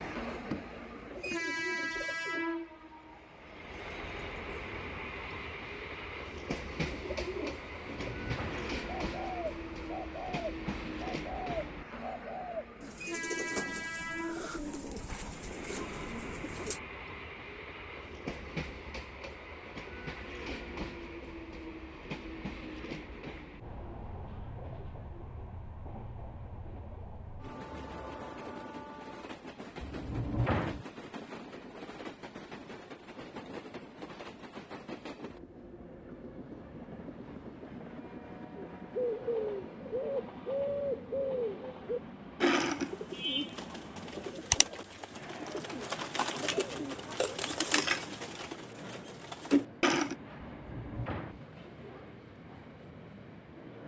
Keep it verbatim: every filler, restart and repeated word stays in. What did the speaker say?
(no speech)